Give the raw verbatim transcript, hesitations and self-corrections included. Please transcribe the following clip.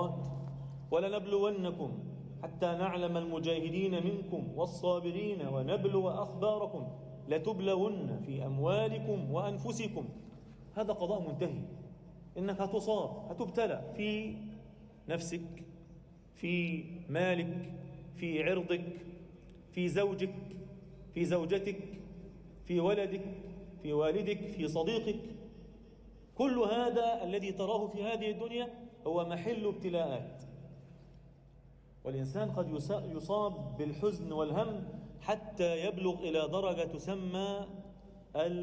ولنبلونكم حتى نعلم المجاهدين منكم والصابرين ونبلو أخباركم لتبلون في أموالكم وأنفسكم. هذا قضاء منتهي، إنك هتصاب، هتبتلى في نفسك، في مالك، في عرضك، في زوجك، في زوجتك، في ولدك، في والدك، في صديقك. كل هذا الذي تراه في هذه الدنيا هو محل ابتلاءات، والإنسان قد يصاب بالحزن والهم حتى يبلغ إلى درجة تسمى